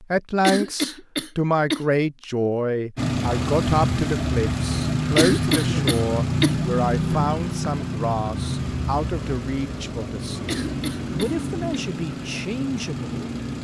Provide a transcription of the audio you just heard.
At length, to my great joy, I got up to the cliffs, close to the shore, where I found some grass out of the reach of the sea. What if the man should be changeable?